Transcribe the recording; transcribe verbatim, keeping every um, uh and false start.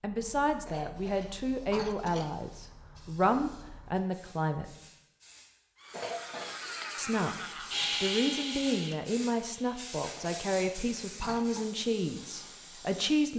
And besides that, we had two able allies, rum and the climate. Snuff. The reason being that in my snuff box I carry a piece of Parmesan cheese, a cheese